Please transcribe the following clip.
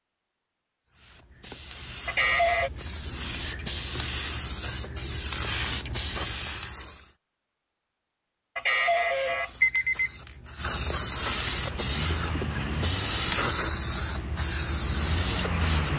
(no speech)